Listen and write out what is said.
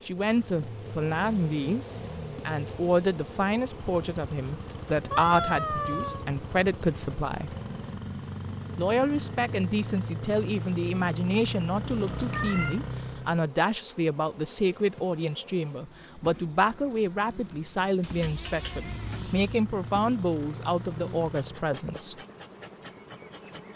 She went to Fernandez and ordered the finest portrait of him that art had produced and credit could supply. Loyal respect and decency tell even the imagination not to look too keenly and audaciously about the sacred audience chamber, but to back away rapidly, silently and respectfully, making profound bows out of the august presence.